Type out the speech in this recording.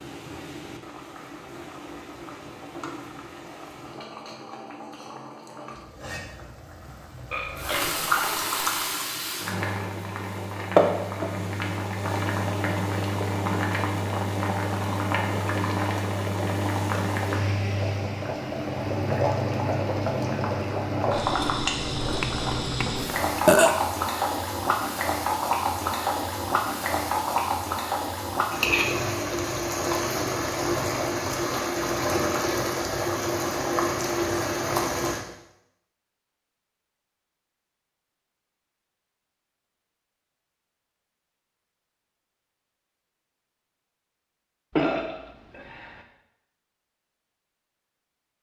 (no speech)